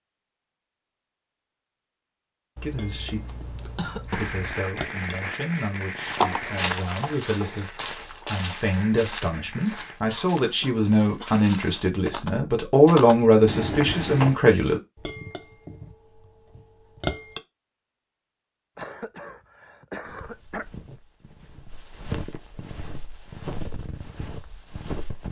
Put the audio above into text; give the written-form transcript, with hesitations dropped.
Get as she put herself in motion, on which she turned round with a look of unfeigned astonishment. I saw that she was no uninterested listener, but all along rather suspicious and incredulous.